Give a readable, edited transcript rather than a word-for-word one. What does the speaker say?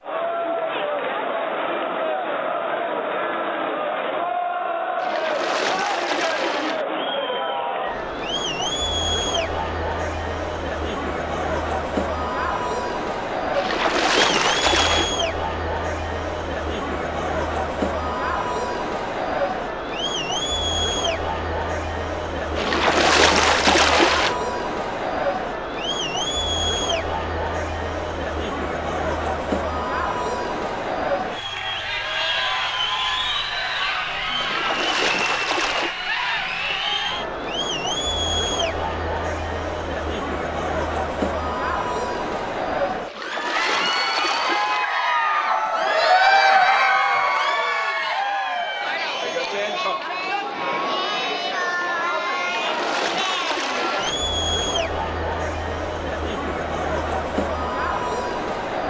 (no speech)